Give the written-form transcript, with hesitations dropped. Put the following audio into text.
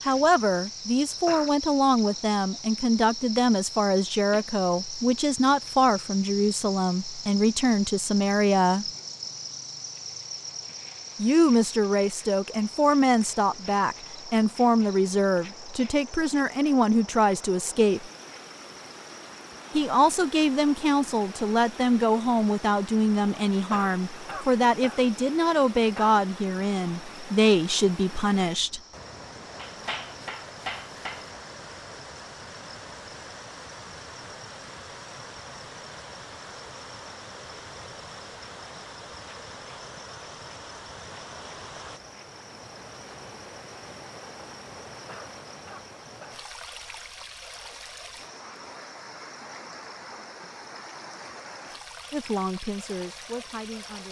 However, these 4 went along with them and conducted them as far as Jericho, which is not far from Jerusalem, and returned to Samaria. You, Mr. Raystoke, and 4 men stop back and form the reserve to take prisoner anyone who tries to escape. He also gave them counsel to let them go home without doing them any harm, for that if they did not obey God herein, they should be punished. With long pincers was hiding under